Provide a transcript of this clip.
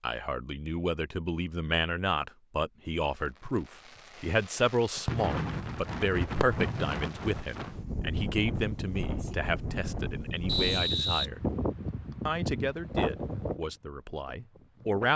I hardly knew whether to believe the man or not, but he offered proof. He had several small but very perfect diamonds with him, and he gave them to me to have tested in any way I desired. "I together did," was the reply, "or rather